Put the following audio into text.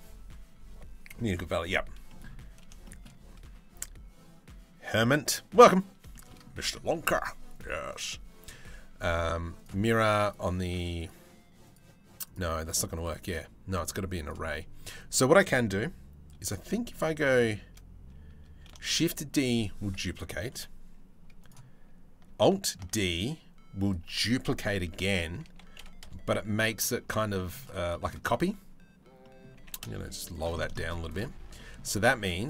Musical Valley, yep. Hermit, welcome. Mr. Lonka, yes. Mirror on the... No, that's not going to work, yeah. No, it's going to be an array. So what I can do is I think if I go Shift-D will duplicate. Alt-D will duplicate again, but it makes it kind of like a copy. I'm going to just lower that down a little bit. So that means